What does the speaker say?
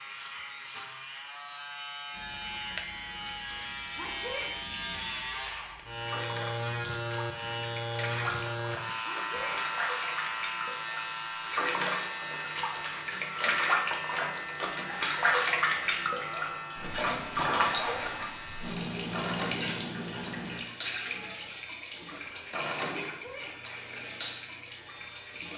(no speech)